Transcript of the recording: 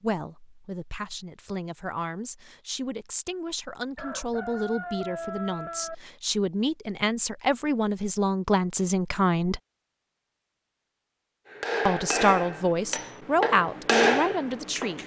Well, with a passionate fling of her arms, she would extinguish her uncontrollable little beater for the nonce. She would meet and answer every one of his long glances in kind. Called a startled voice, "Row out, and right under the tree."